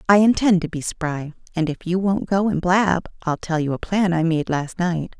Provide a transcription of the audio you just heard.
I intend to be spry, and if you won't go and blab, I'll tell you a plan I made last night.